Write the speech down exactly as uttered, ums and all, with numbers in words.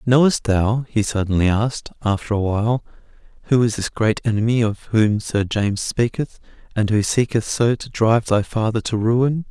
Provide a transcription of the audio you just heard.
"Knowest thou," he suddenly asked, after a while, "who is this great enemy of whom Sir James speaketh, and who seeketh so to drive thy father to ruin?"